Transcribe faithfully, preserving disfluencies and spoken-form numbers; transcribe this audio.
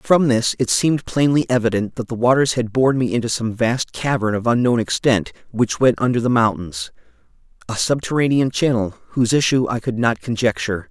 From this, it seemed plainly evident that the waters had borne me into some vast cavern of unknown extent, which went under the mountains. A subterranean channel, whose issue I could not conjecture.